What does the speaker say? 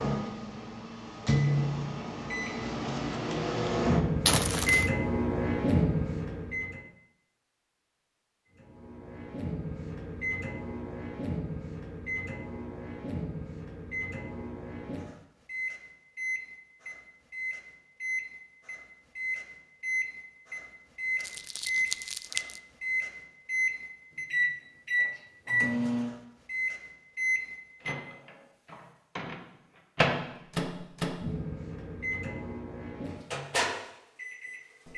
(no speech)